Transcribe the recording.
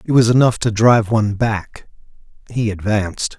It was enough to drive one back. He advanced.